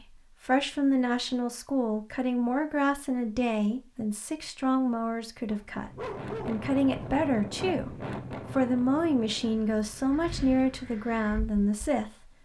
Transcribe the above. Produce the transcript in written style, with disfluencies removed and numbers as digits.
fresh from the national school, cutting more grass in a day than 6 strong mowers could have cut, and cutting it better too, for the mowing machine goes so much nearer to the ground than the scythe